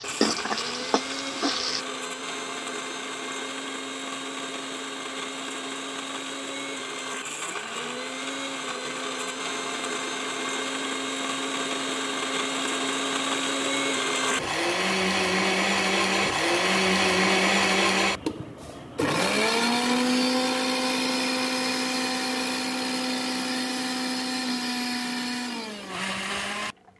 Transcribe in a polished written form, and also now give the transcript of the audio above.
(no speech)